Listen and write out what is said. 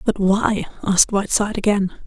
"But why?" asked Whiteside again.